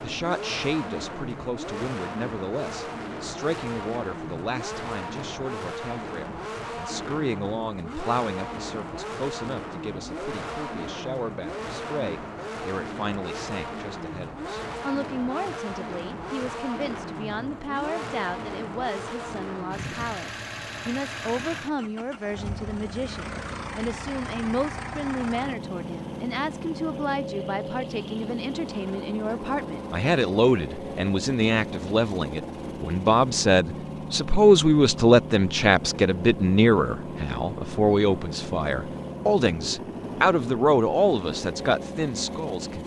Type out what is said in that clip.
The shot shaved us pretty close to windward nevertheless, striking the water for the last time just short of our taffrail, and scurrying along and plowing up the surface close enough to give us a pretty copious shower bath of spray ere it finally sank just ahead of us. On looking more attentively, he was convinced beyond the power of doubt that it was his son-in-law's palace. You must overcome your aversion to the magician, and assume a most friendly manner toward him, and ask him to oblige you by partaking of an entertainment in your apartment. I had it loaded, and was in the act of leveling it, when Bob said, "Suppose we was to let them chaps get a bit nearer, Hal, afore we opens fire. Aldings, out of the road, all of us that's got thin skulls can